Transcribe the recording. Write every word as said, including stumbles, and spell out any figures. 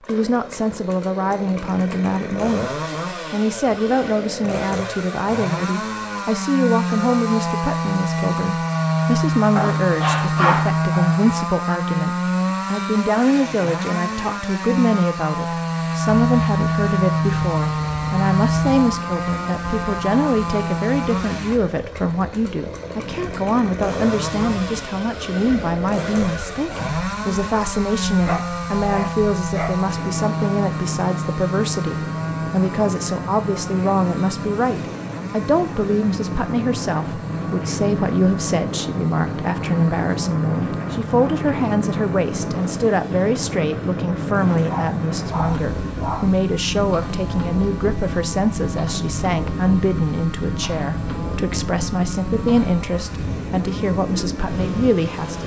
He was not sensible of arriving upon a dramatic moment, and he said, without noticing the attitude of either lady, "I see you walking home with Mister Putney, Miss Kilburn." Missus Munger urged, with the effect of invincible argument, "I've been down in the village, and I've talked to a good many about it. Some of them hadn't heard of it before, and I must say, Miss Kilburn, that people generally take a very different view of it from what you do." "I can't go on without understanding just how much you mean by my being mistaken. There's a fascination in it. A man feels as if there must be something in it besides the perversity, and because it's so obviously wrong it must be right." "I don't believe Missus Putney herself would say what you have said," she remarked, after an embarrassing moment. She folded her hands at her waist, and stood up very straight, looking firmly at Missus Munger, who made a show of taking a new grip of her senses as she sank unbidden into a chair, to express my sympathy and interest, and to hear what Missus Putney really has to